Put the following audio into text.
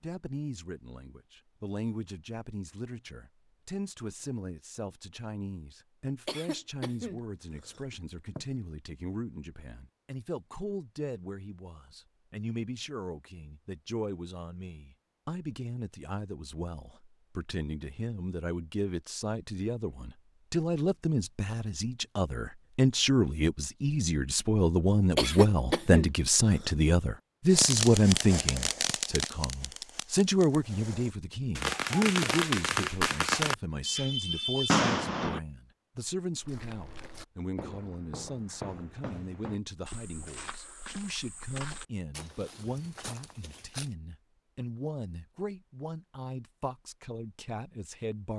Japanese written language, the language of Japanese literature, tends to assimilate itself to Chinese, and fresh Chinese words and expressions are continually taking root in Japan. And he felt cold dead where he was. And you may be sure, O king, that joy was on me. I began at the eye that was well, pretending to him that I would give its sight to the other one, till I left them as bad as each other. And surely it was easier to spoil the one that was well than to give sight to the other. This is what I'm thinking, said Kong. Since you are working every day for the king, you and your gillies could put myself and my sons into 4 sacks of bran. The servants went out, and when Connell and his sons saw them coming, they went into the hiding holes. Who should come in but 1 cat in a tin, and 1 great one-eyed fox-colored cat as head bar.